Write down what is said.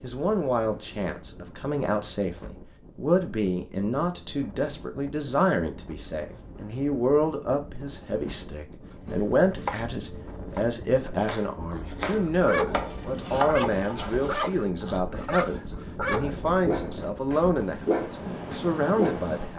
His one wild chance of coming out safely would be in not too desperately desiring to be safe, and he whirled up his heavy stick and went at it as if at an army. Who knows what are a man's real feelings about the heavens when he finds himself alone in the heavens, surrounded by the